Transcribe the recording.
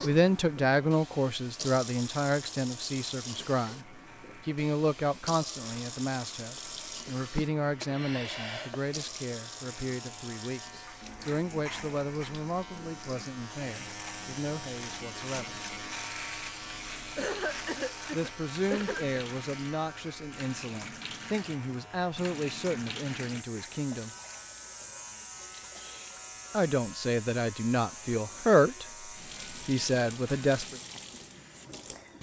We then took diagonal courses throughout the entire extent of sea circumscribed, keeping a lookout constantly at the masthead, and repeating our examination with the greatest care for a period of 3 weeks, during which the weather was remarkably pleasant and fair, with no haze whatsoever. This presumed heir was obnoxious and insolent, thinking he was absolutely certain of entering into his kingdom. "I don't say that I do not feel hurt," he said with a desperate